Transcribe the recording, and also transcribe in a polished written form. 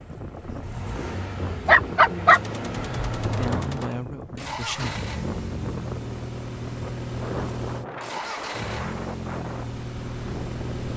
Where was the sheriff?